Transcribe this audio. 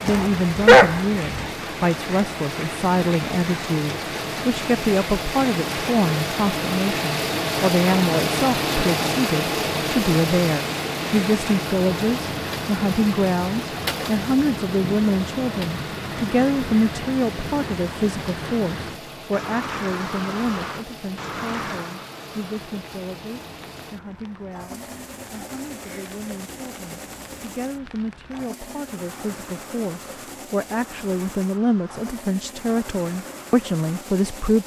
then even Duncan knew it by its restless and sidling attitude, which kept the upper part of it torn in constant motion, while the animal itself appeared suited to be a bear. The distant villages, the hunting grounds, and hundreds of their women and children, together with the material part of their physical force, were actually within the limits of the French territory. The distant villages, the hunting grounds, and hundreds of their women and children, together with the material part of their physical force, were actually within the limits of the French territory. Fortunately, for this proved